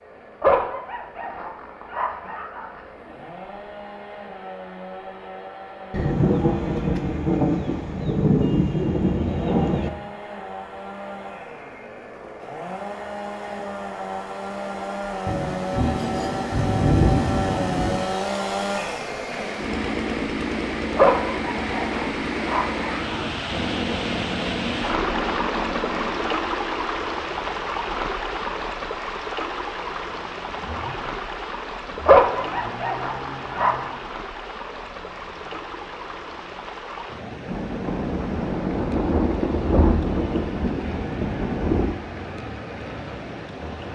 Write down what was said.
(no speech)